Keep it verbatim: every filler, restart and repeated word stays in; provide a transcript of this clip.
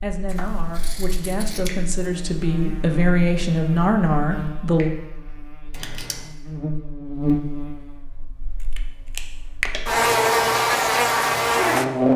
As Nanar, which Gastro considers to be a variation of Narnar, the